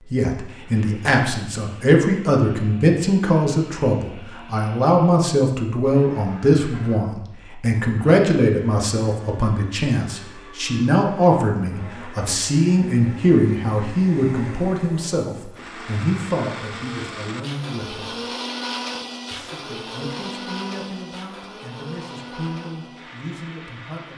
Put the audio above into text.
Yet, in the absence of every other convincing cause of trouble, I allowed myself to dwell on this one and congratulated myself upon the chance she now offered me of seeing and hearing how he would comport himself when he thought that he was alone with her.